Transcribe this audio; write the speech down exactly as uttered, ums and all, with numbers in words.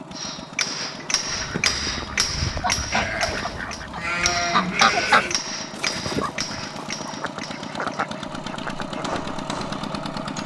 (no speech)